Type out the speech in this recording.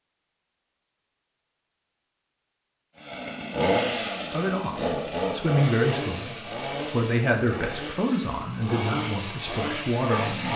But off, swimming very slowly, for they had their best clothes on and did not want to splash water on them.